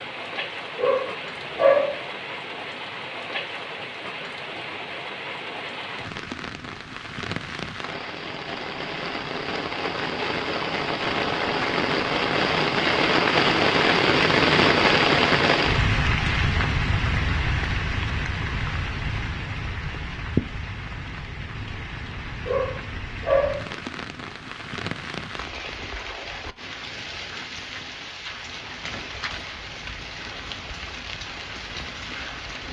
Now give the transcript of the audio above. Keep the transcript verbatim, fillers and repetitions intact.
(no speech)